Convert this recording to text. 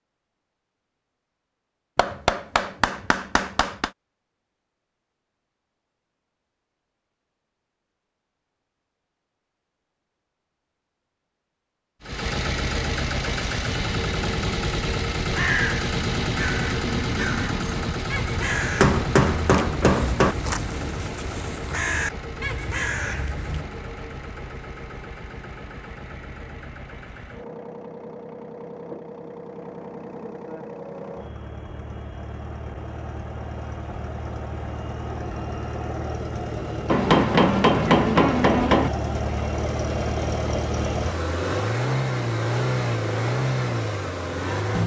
(no speech)